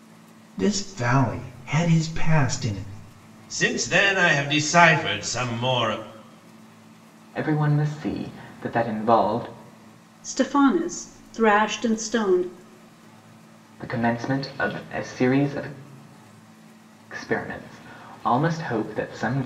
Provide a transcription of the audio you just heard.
This valley had his past in it. Since then I have deciphered some more. Everyone must see that involved Stephanus, thrashed and stoned. The commencement of a series of experiments. All must hope that some